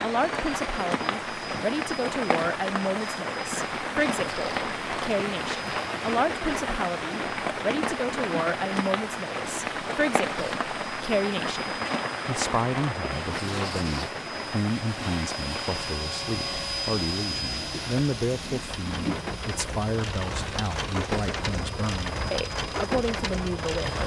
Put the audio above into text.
a large principality ready to go to war at a moment's notice. For example, Carrie Nation. A large principality ready to go to war at a moment's notice. For example, Carrie Nation. He spied and heard the hero band, queen and clansmen flutter asleep, hardy legion. Then the baleful fiend, its fire belched out and bright flames burned. According to the new Belittle,